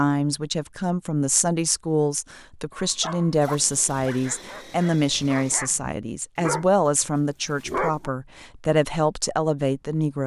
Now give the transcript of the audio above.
times which have come from the Sunday schools, the Christian Endeavor societies, and the missionary societies, as well as from the church proper, that have helped to elevate the Negro